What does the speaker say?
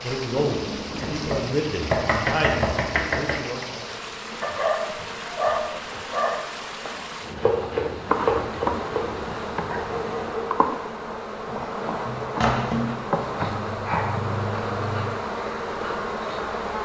Where are we going? People live there.